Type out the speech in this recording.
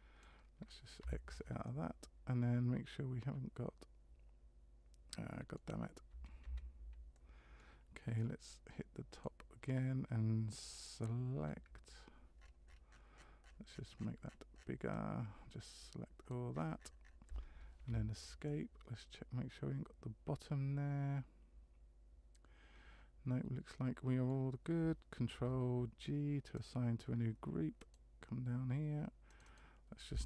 Let's just exit out of that and then make sure we haven't got god damn it. Okay, let's hit the top again and select. Let's just make that bigger. Just select all that and then escape. Let's check, make sure we haven't got the bottom there. No, it looks like we are all good. Control G to assign to a new group. Come down here. Let's just